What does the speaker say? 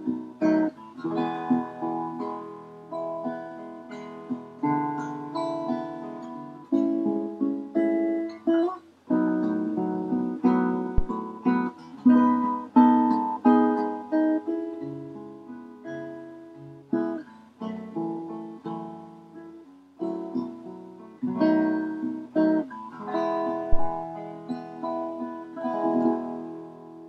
(no speech)